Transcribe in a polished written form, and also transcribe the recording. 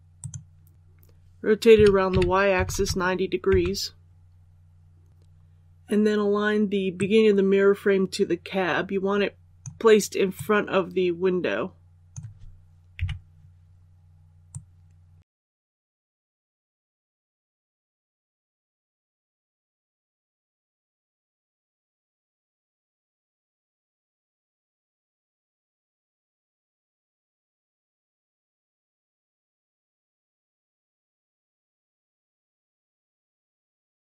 Rotate it around the y-axis 90 degrees. And then align the beginning of the mirror frame to the cab. You want it placed in front of the window.